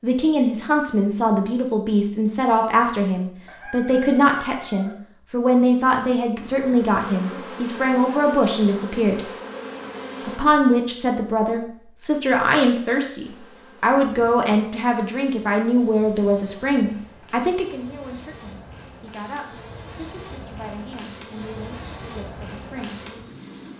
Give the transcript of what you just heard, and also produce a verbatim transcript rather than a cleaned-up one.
The king and his huntsmen saw the beautiful beast and set off after him, but they could not catch him, for when they thought they had certainly got him, he sprang over a bush and disappeared. Upon which said the brother, "Sister, I am thirsty. I would go and have a drink if I knew where there was a spring. I think I can hear one trickling." He got up, took his sister by the hand, and they went to look for the spring.